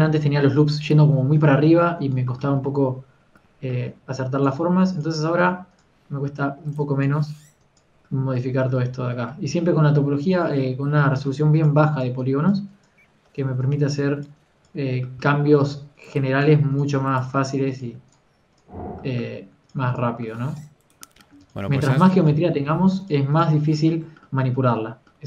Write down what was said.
antes tenía los loops yendo como muy para arriba y me costaba un poco acertar las formas. Entonces ahora me cuesta un poco menos modificar todo esto de acá. Y siempre con la topología, con una resolución bien baja de polígonos, que me permite hacer cambios generales mucho más fáciles y más rápido, ¿no? Bueno, mientras más geometría tengamos, es más difícil manipularla.